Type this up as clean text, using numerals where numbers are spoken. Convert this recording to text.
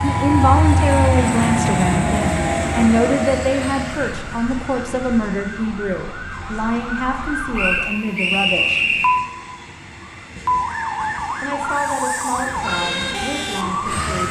He involuntarily glanced around him and noted that they had perched on the corpse of a murdered Hebrew, lying half concealed amid the rubbish. And I saw that a small crowd with long